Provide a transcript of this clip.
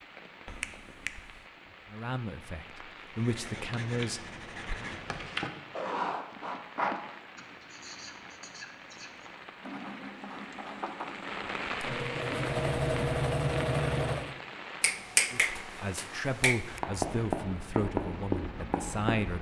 Panorama effect, in which the cameras as treble as though from the throat of a woman at the side or